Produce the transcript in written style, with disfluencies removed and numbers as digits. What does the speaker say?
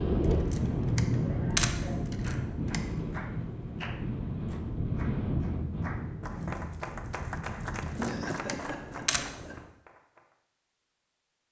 (no speech)